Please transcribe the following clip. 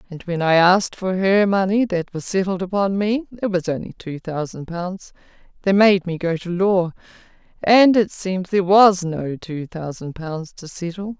And when I asked for her money that was settled upon me, it was only £2,000. They made me go to law, and it seems there was no £2,000 to settle.